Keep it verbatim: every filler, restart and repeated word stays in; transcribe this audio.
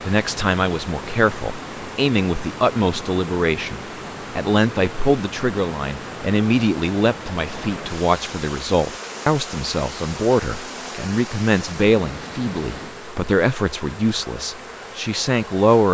The next time I was more careful, aiming with the utmost deliberation. At length I pulled the trigger line and immediately leapt to my feet to watch for the result. They roused themselves on board her and recommenced bailing feebly, but their efforts were useless. She sank lower